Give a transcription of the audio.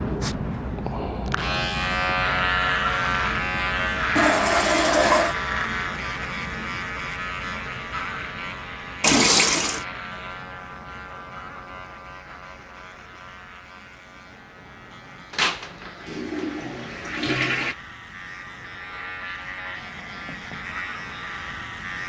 (no speech)